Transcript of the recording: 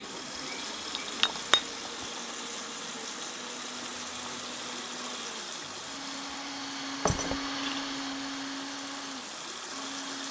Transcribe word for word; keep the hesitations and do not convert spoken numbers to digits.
(no speech)